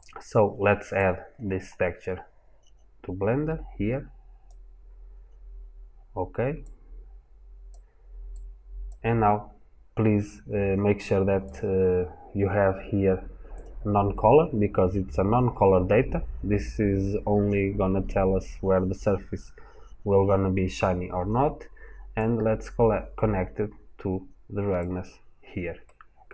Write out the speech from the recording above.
So let's add this texture to Blender here. Okay, and now please make sure that you have here non-color, because it's a non-color data. This is only gonna tell us where the surface will gonna be shiny or not. And let's connect it to the roughness here.